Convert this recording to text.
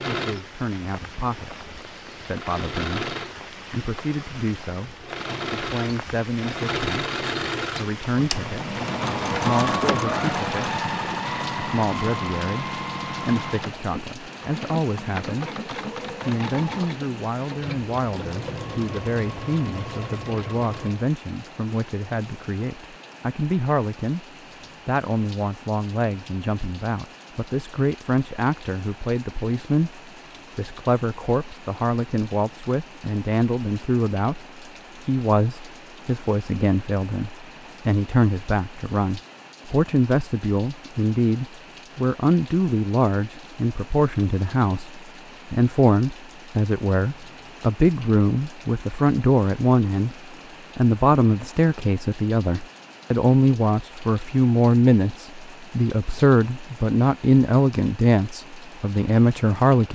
"It is turning out of pocket," said Father Bruno, and proceeded to do so, displaying 7 and 6 a return ticket, a small silver crucifix, a small breviary, and a stick of chocolate. As always happens, the invention grew wilder and wilder to the very tameness of the bourgeois conventions from which it had to create. I can be Harlequin, that only wants long legs and jumping about. But this great French actor who played the policeman, this clever corpse the Harlequin waltzed with and dandled and threw about, his voice again failed him, and he turned his back to run. Fortune vestibule, indeed, were unduly large in proportion to the house, and formed, as it were, a big room with the front door at one end and the bottom of the staircase at the other. I had only watched for a few more minutes the absurd but not inelegant dance of the amateur harlequin